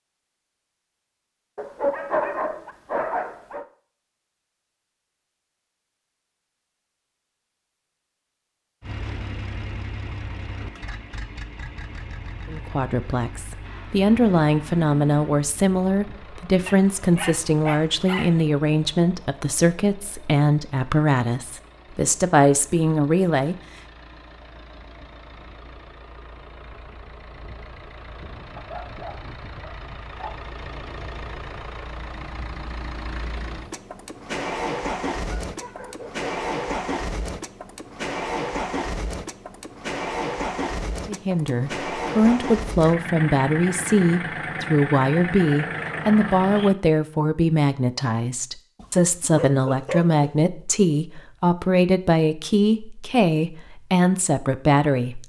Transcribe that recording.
Quadruplex. The underlying phenomena were similar, the difference consisting largely in the arrangement of the circuits and apparatus. This device being a relay, to hinder, current would flow from battery C through wire B, and the bar would therefore be magnetized. It consists of an electromagnet T operated by a key K and separate battery.